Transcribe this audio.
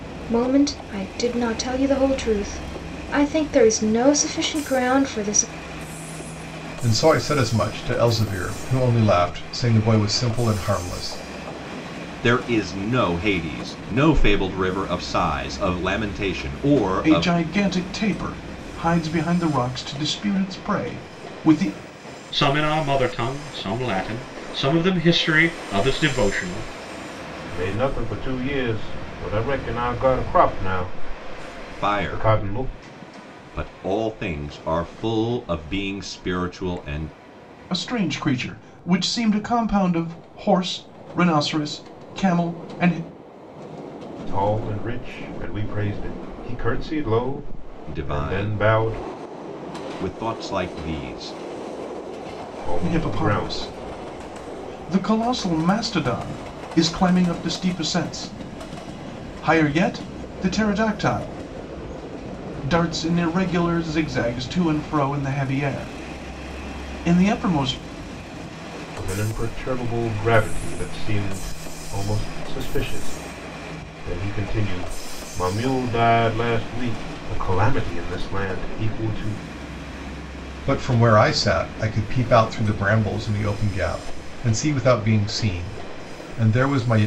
moment I did not tell you the whole truth. I think there is no sufficient ground for this. And so I said as much to Elzevir, who only laughed, saying the boy was simple and harmless. There is no Hades, no fabled river of sighs, of lamentation, or a gigantic tapir hides behind the rocks to dispute its prey with the... Some in our mother tongue, some Latin, some of them history, others devotional. Made nothing for 2 years, but I reckon I've got a crop now. Fire. Cotton book. But all things are full of being spiritual and... A strange creature, which seemed a compound of horse, rhinoceros, camel, and... Tall and rich, and we praised it. He curtsied low, divine, and then bowed. With thoughts like these. The hippopotamus. The colossal mastodon is climbing up the steep ascents. Higher yet, the pterodactyl darts in irregular zigzags to and fro in the heavy air. In the uppermost... Of an imperturbable gravity that seemed almost suspicious. Then he continued, my mule died last week. A calamity in this land equal to... But from where I sat, I could peep out through the brambles in the open gap, and see without being seen. And there was my